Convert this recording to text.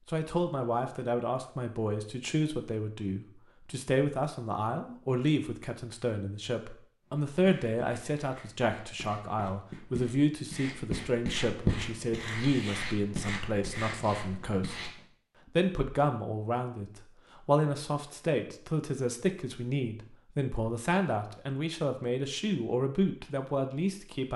So I told my wife that I would ask my boys to choose what they would do, to stay with us on the Isle or leave with Captain Stone in the ship. On the third day I set out with Jack to Shark Isle, with a view to seek for the strange ship which he said he knew must be in some place not far from the coast. Then put gum all round it, while in a soft state, till it is as thick as we need. Then pour the sand out, and we shall have made a shoe or a boot that will at least keep